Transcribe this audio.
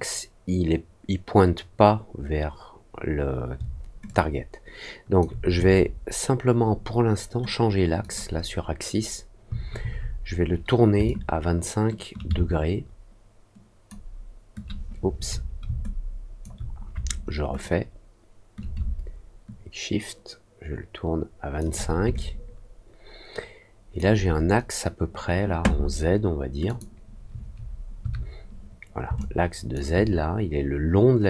l'axe il pointe pas vers le target. Donc je vais simplement pour l'instant changer l'axe là sur axis. Je vais le tourner à 25 degrés. Oups. Je refais. Shift, je le tourne à 25. Et là j'ai un axe à peu près là en Z on va dire. Voilà, l'axe de Z là, il est le long de